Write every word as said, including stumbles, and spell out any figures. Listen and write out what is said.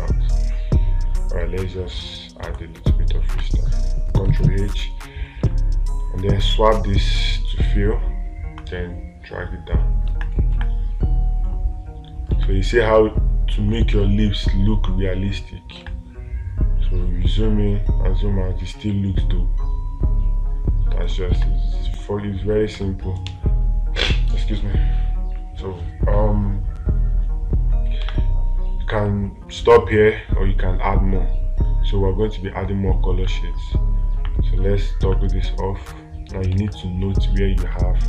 Alright, let's just add a little bit of freestyle. Control H and then swap this to fill, then drag it down. So you see how to make your lips look realistic. So you zoom in and zoom out, it still looks dope. That's just it's, for it's very simple. Excuse me. So um you can stop here or you can add more. So we're going to be adding more color shades. So let's toggle this off. Now you need to note where you have